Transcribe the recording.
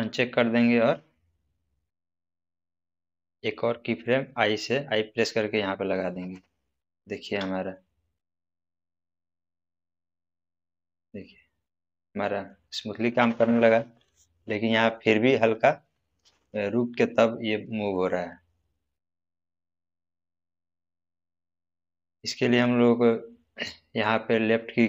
Uncheck कर देंगे और एक और की फ्रेम आई से आई प्रेस करके यहाँ पे लगा देंगे। देखिए हमारा स्मूथली काम करने लगा, लेकिन यहाँ फिर भी हल्का रुक के तब ये मूव हो रहा है। इसके लिए हम लोग को यहाँ पे लेफ्ट की